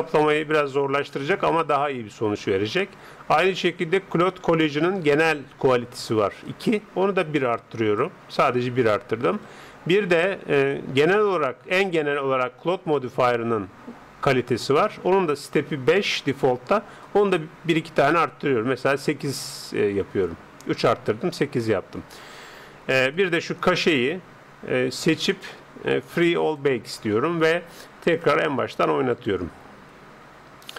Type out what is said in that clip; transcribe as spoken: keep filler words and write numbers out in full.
hesaplamayı biraz zorlaştıracak ama daha iyi bir sonuç verecek. Aynı şekilde Claude Collision'ın genel kualitesi var. iki. Onu da bir arttırıyorum. Sadece bir arttırdım. Bir de e, genel olarak, en genel olarak Claude Modifier'ının kalitesi var. Onun da step'i beş default'ta. Onu da bir iki tane arttırıyorum. Mesela sekiz e, yapıyorum. üç arttırdım, sekiz yaptım. E, bir de şu kaşeyi e, seçip e, Free All Bakes diyorum ve tekrar en baştan oynatıyorum.